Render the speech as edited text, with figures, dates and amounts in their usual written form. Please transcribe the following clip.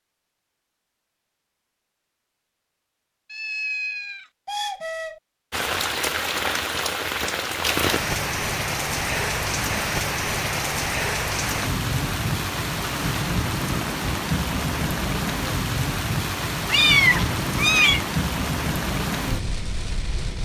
(no speech)